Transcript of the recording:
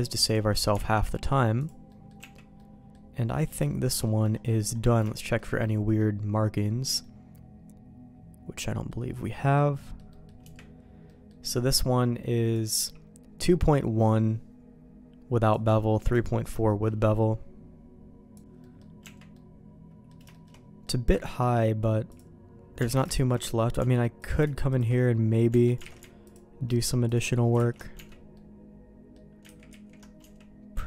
to save ourselves half the time. And I think this one is done. Let's check for any weird markings, which I don't believe we have. So this one is 2.1 without bevel, 3.4 with bevel. It's a bit high, but there's not too much left. I mean, I could come in here and maybe do some additional work.